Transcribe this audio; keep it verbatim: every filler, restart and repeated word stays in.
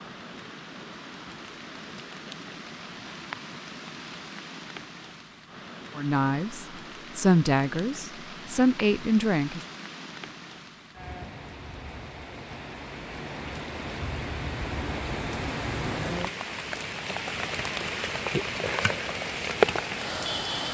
Or knives, some daggers, some ate and drank.